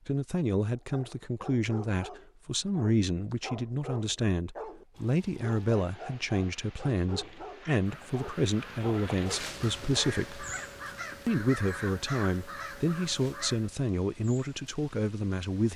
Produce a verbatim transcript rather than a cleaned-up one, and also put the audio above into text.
So Nathaniel had come to the conclusion that, for some reason which he did not understand, Lady Arabella had changed her plans, and, for the present at all events, was pacific. He remained with her for a time, then he sought Sir Nathaniel in order to talk over the matter with him.